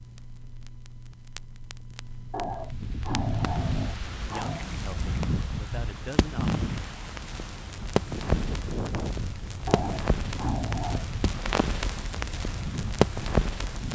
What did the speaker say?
Young and healthy, without a dozen options.